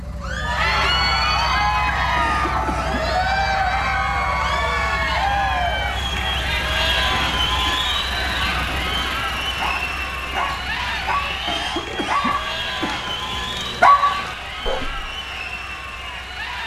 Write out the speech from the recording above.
(no speech)